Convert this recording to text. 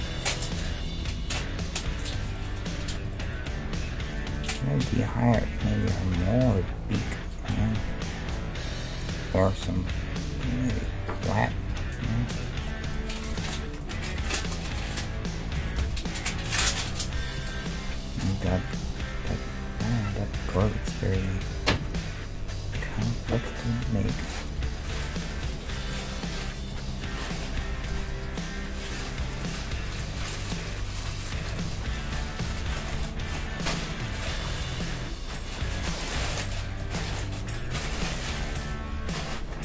Maybe higher, maybe more beak, or some maybe flat. That glove is very complex to make.